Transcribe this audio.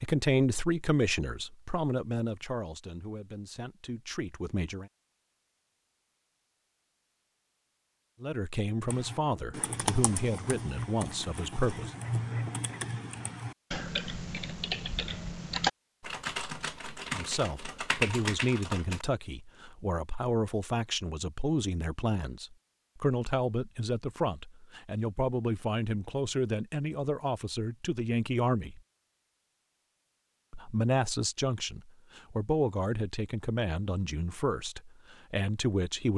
It contained 3 commissioners, prominent men of Charleston who had been sent to treat with Major Anderson. A letter came from his father, to whom he had written at once of his purpose. Himself, but he was needed in Kentucky, where a powerful faction was opposing their plans. Colonel Talbot is at the front, and you'll probably find him closer than any other officer to the Yankee Army. Manassas Junction, where Beauregard had taken command on June 1st, and to which he